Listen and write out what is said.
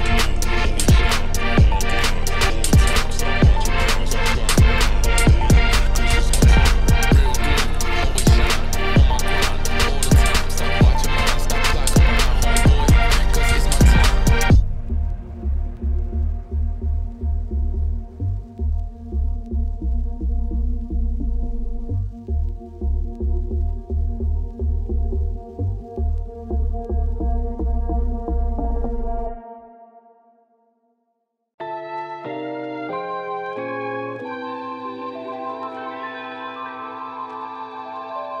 (no speech)